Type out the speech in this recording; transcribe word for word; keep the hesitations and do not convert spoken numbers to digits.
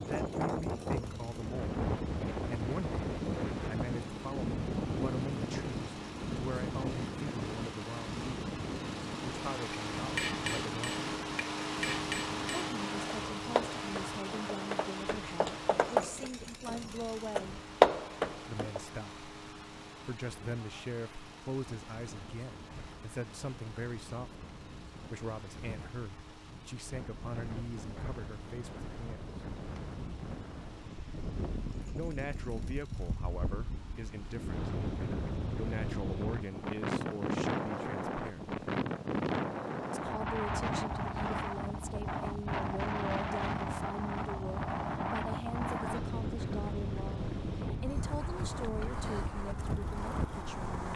That made me think all the more. And one day, I managed to follow one among the trees to where I found him feeding one of the wild people, which followed him out like a dog. Opening was touching past him was holding down the brim of her hat, which seemed inclined to blow away. The man stopped. For just then the sheriff closed his eyes again and said something very softly, which Robin's aunt heard. She sank upon her knees and covered her face with her hands. No natural vehicle, however, is indifferent. No natural organ is or should be transparent. It's called their attention to the beautiful landscape hanging on one wall done with fine needlework by the hands of his accomplished daughter-in-law, and he told them a story or two connected with another picture on the